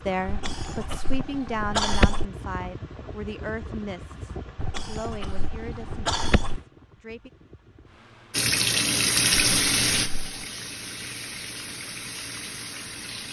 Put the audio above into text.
there, but sweeping down the mountainside were the earth mists, glowing with iridescent peaks, draping.